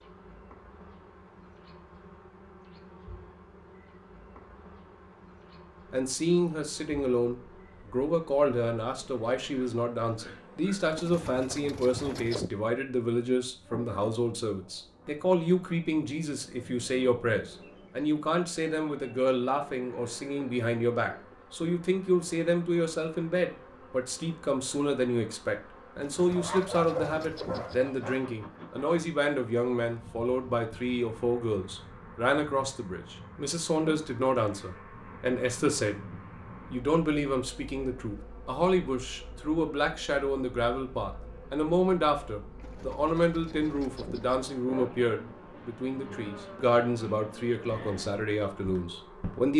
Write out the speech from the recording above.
And seeing her sitting alone, Grover called her and asked her why she was not dancing. These touches of fancy and personal taste divided the villagers from the household servants. They call you creeping Jesus if you say your prayers, and you can't say them with a girl laughing or singing behind your back. So you think you'll say them to yourself in bed, but sleep comes sooner than you expect. And so you slips out of the habit. Then the drinking. A noisy band of young men, followed by 3 or 4 girls, ran across the bridge. Mrs. Saunders did not answer, and Esther said, "You don't believe I'm speaking the truth." A holly bush threw a black shadow on the gravel path, and a moment after, the ornamental tin roof of the dancing room appeared between the trees. Gardens about 3 o'clock on Saturday afternoons. When the